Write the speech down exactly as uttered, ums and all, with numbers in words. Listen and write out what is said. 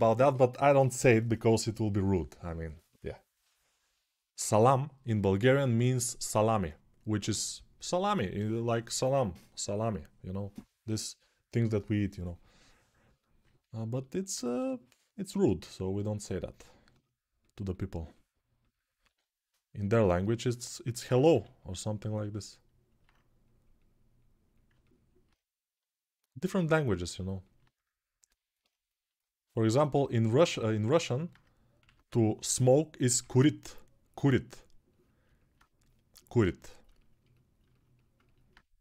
about that, but I don't say it because it will be rude. I mean, yeah. Salam in Bulgarian means salami, which is salami, like salam, salami, you know, this things that we eat, you know. Uh, but it's uh, it's rude, so we don't say that to the people. In their language, it's it's hello or something like this. Different languages, you know. For example, in Russia, in Russian, to smoke is kurit, kurit, kurit.